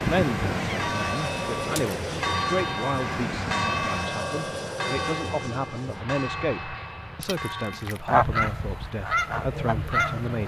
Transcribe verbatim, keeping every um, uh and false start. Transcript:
Men, with animals, great wild beasts sometimes happen, and it doesn't often happen that the men escape. The circumstances of Harper Maythorpe's death had thrown Pratt on the main